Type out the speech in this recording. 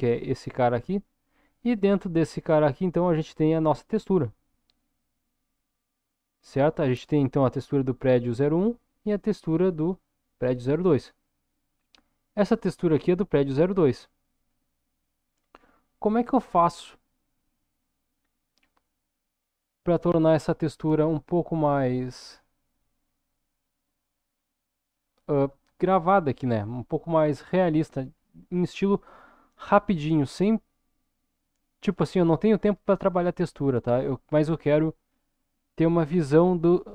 que é esse cara aqui. E dentro desse cara aqui, então, a gente tem a nossa textura. Certo? A gente tem, então, a textura do prédio 01 e a textura do prédio 02. Essa textura aqui é do prédio 02. Como é que eu faço para tornar essa textura um pouco mais gravada aqui, né? Um pouco mais realista, em estilo rapidinho, sem... Tipo assim, eu não tenho tempo para trabalhar a textura, tá? Mas eu quero ter uma visão